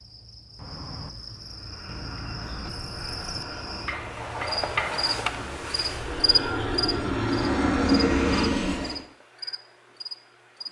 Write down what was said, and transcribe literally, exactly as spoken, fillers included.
(no speech)